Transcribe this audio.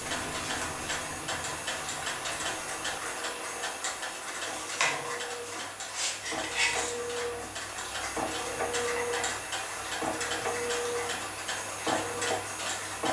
(no speech)